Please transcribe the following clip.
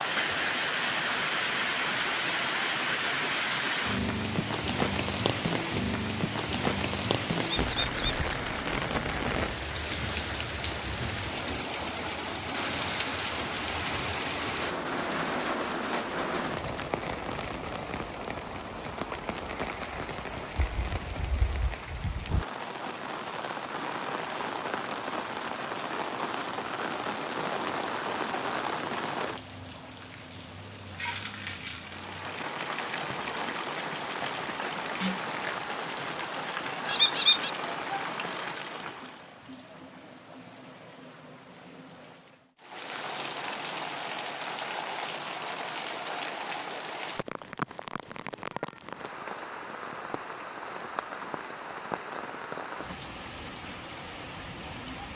(no speech)